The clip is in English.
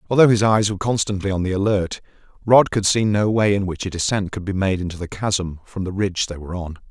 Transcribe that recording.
Although his eyes were constantly on the alert, Rod could see no way in which a descent could be made into the chasm from the ridge they were on.